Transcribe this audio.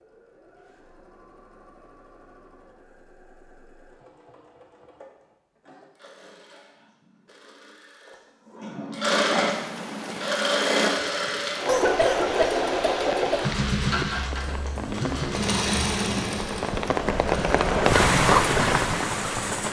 (no speech)